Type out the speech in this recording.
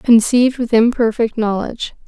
conceived with imperfect knowledge,